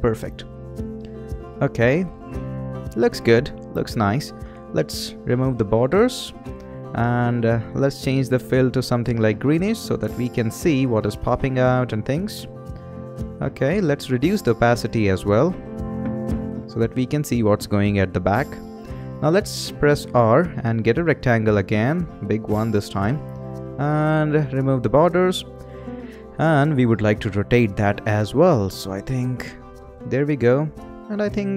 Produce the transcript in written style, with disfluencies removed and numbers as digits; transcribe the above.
Perfect. Okay, looks good, looks nice. Let's remove the borders and let's change the fill to something like greenish so that we can see what is popping out and things. Okay, let's reduce the opacity as well so that we can see what's going at the back. Now let's press R and get a rectangle again, big one this time, and remove the borders. And we would like to rotate that as well. So I think there we go. And I think